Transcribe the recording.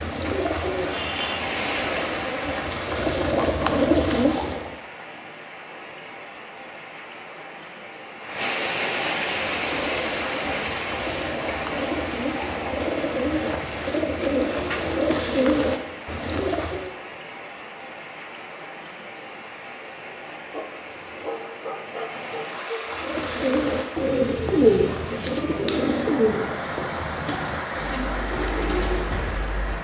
(no speech)